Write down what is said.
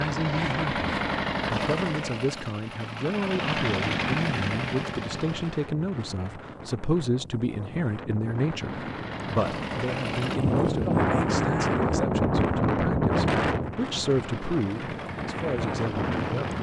as in New Hampshire. Governments of this kind have generally operated in a manner which the distinction taken notice of supposes to be inherent in their nature. But there have been in most of them extensive exceptions to the practice, which serve to prove, as far as example can go,